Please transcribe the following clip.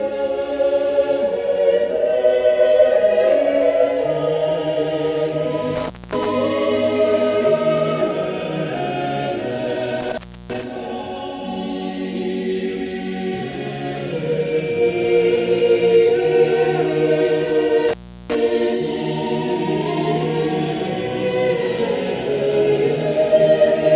(no speech)